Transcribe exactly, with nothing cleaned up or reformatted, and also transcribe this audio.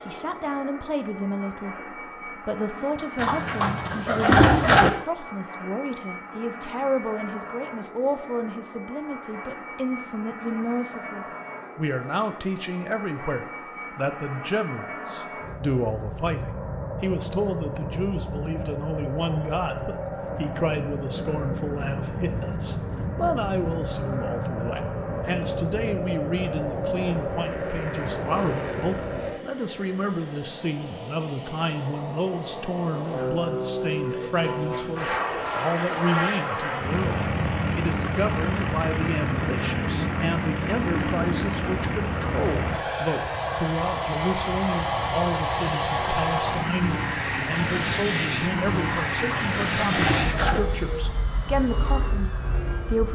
She sat down and played with him a little, but the thought of her husband and his crossness worried her. He is terrible in his greatness, awful in his sublimity, but infinitely merciful. We are now teaching everywhere that the generals do all the fighting. He was told that the Jews believed in only one God, but he cried with a scornful laugh, "Yes, but I will soon alter that." As today we read in the clean white pages of our Bible, let us remember this scene of the time when those torn, blood-stained fragments were all that remained to the world. It is governed by the ambitious and the enterprises which control both throughout Jerusalem and all the cities of Palestine, bands of soldiers went everywhere searching for copies of the scriptures. Again the coffin, the